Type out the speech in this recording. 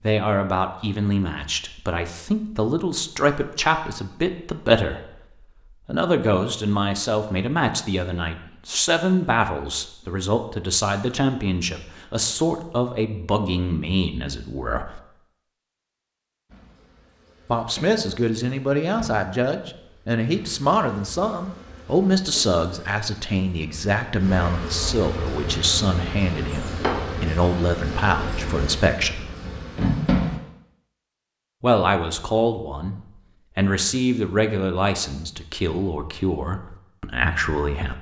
They are about evenly matched, but I think the little striped chap is a bit the better. Another ghost and myself made a match the other night. 7 battles, the result to decide the championship. A sort of a bugging main, as it were. Bob Smith's as good as anybody else, I judge, and a heap smarter than some. Old Mr. Suggs ascertained the exact amount of the silver which his son handed him in an old leathern pouch for inspection. Well, I was called one, and received the regular license to kill or cure. Actually happened.